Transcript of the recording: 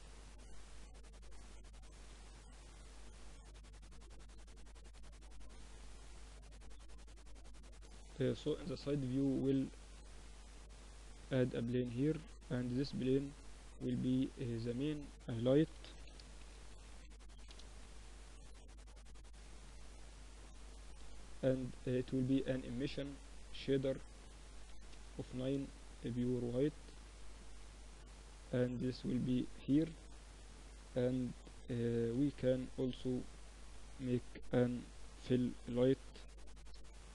So in the side view we'll add a plane here, and this plane will be the main light. And it will be an emission shader of 9 pure white, and this will be here. And we can also make an fill light